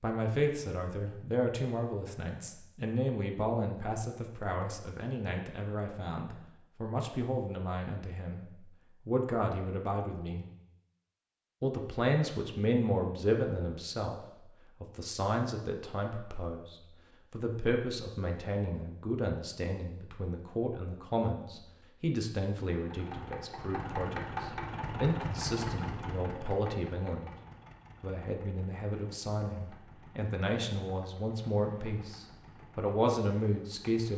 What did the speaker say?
By my faith, said Arthur, there are two marvellous knights, and namely Balin passeth of prowess of any knight that ever I found, for much beholden am I unto him. Would God he would abide with me. All the plans which men more observant than himself of the signs of that time proposed, for the purpose of maintaining a good understanding between the court and the commons, he disdainfully rejected as crude projects, inconsistent with the old polity of England, who had been in the habit of signing, and the nation was once more at peace, but it was in a mood scarcely